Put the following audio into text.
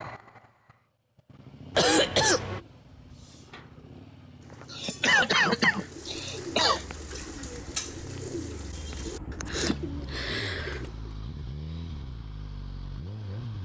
(no speech)